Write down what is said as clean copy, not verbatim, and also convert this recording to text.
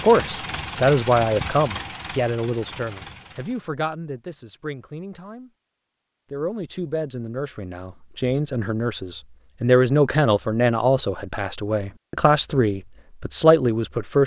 Of course, that is why I have come, he added a little sternly. Have you forgotten that this is spring cleaning time? There were only 2 beds in the nursery now, Jane's and her nurse's, and there was no kennel for Nana also had passed away. Class 3, but Slightly was put first